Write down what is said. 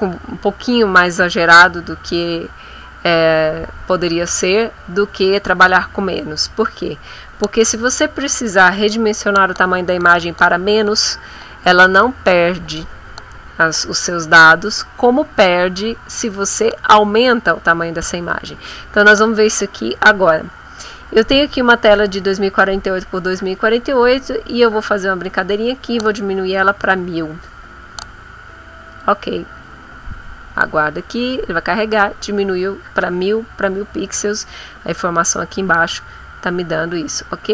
um pouquinho mais exagerado do que poderia ser, do que trabalhar com menos. Por quê? Porque se você precisar redimensionar o tamanho da imagem para menos, ela não perde os seus dados, como perde se você aumenta o tamanho dessa imagem. Então nós vamos ver isso aqui agora. Eu tenho aqui uma tela de 2048 por 2048 e eu vou fazer uma brincadeirinha aqui, vou diminuir ela para 1000. Ok. Aguarda aqui, ele vai carregar, diminuiu para 1000 pixels. A informação aqui embaixo está me dando isso, ok?